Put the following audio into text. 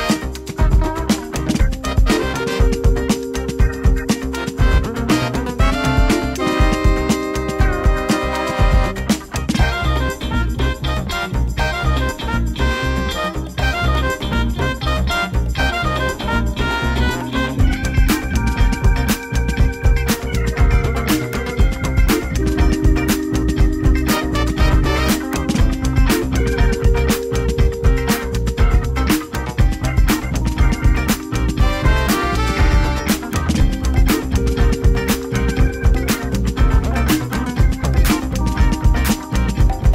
(no speech)